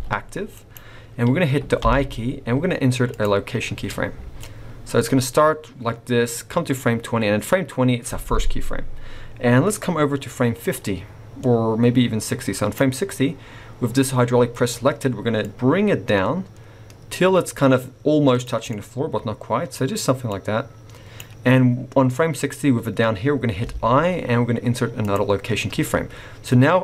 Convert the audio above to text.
active. And we're going to hit the I key and we're going to insert a location keyframe. So it's going to start like this, come to frame 20, and in frame 20 it's our first keyframe. And let's come over to frame 50 or maybe even 60. So in frame 60, with this hydraulic press selected, we're going to bring it down till it's kind of almost touching the floor, but not quite. So just something like that. And on frame 60 with it down here, we're going to hit I and we're going to insert another location keyframe. So now